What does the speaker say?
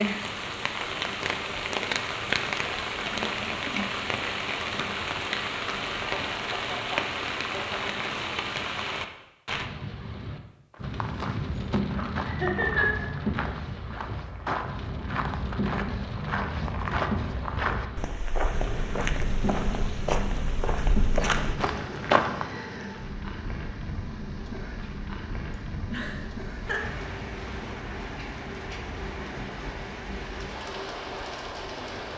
(no speech)